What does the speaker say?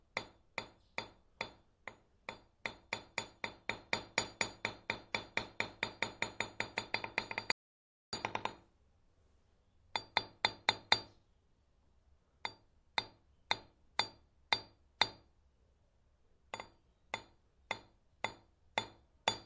(no speech)